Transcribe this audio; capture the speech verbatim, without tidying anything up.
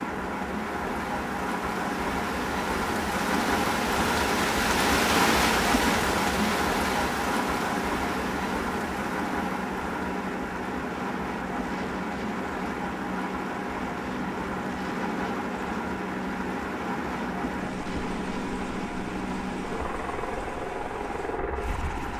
(no speech)